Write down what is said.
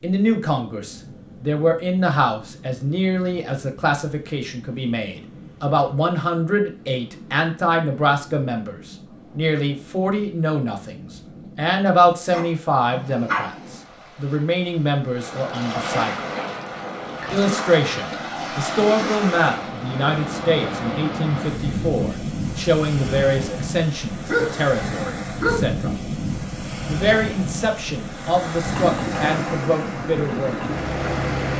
In the new Congress, there were in the House, as nearly as the classification could be made, about 108 anti-Nebraska members, nearly 40 know-nothings, and about 75 Democrats. The remaining members were undecided. Illustration: historical map of the United States in 1854, showing the various accessions to the territory, etc. The very inception of the struggle had provoked bitter work.